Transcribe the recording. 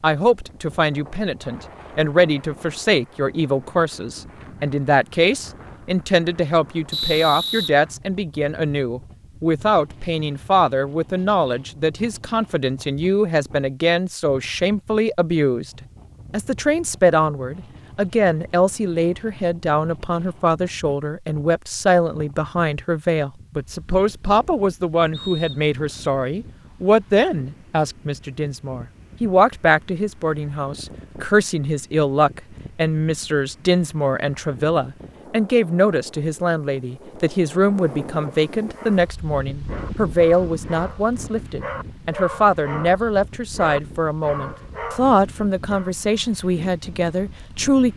I hoped to find you penitent and ready to forsake your evil courses, and in that case, intended to help you to pay off your debts and begin anew, without paining Father with the knowledge that his confidence in you has been again so shamefully abused." As the train sped onward, again Elsie laid her head down upon her father's shoulder and wept silently behind her veil. "But suppose Papa was the one who had made her sorry, what then?" asked Mr. Dinsmore. He walked back to his boarding house, cursing his ill luck, and Messrs. Dinsmore and Travilla, and gave notice to his landlady that his room would become vacant the next morning. Her veil was not once lifted, and her father never left her side for a moment. "Thought from the conversations we had together truly